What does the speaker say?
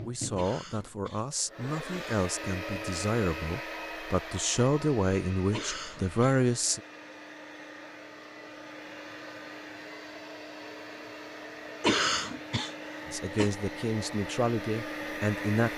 We saw that for us nothing else can be desirable but to show the way in which the various against the king's neutrality and enact